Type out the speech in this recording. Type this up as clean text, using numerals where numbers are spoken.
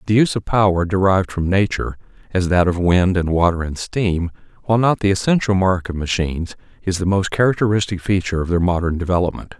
The use of power derived from nature, as that of wind and water and steam, while not the essential mark of machines, is the most characteristic feature of their modern development.